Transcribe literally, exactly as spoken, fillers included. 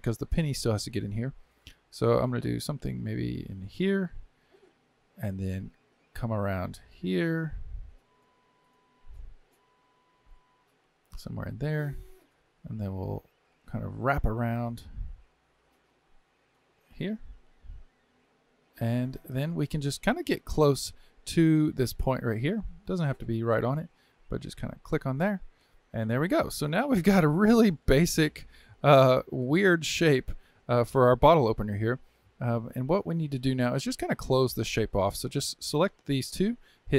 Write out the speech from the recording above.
because the penny still has to get in here. So I'm going to do something maybe in here and then come around here, somewhere in there, and then we'll kind of wrap around here. And then we can just kind of get close to this point right here. Doesn't have to be right on it, but just kind of click on there. And there we go. So now we've got a really basic, uh, weird shape uh, for our bottle opener here. Um, and what we need to do now is just kind of close the shape off. So just select these two, hit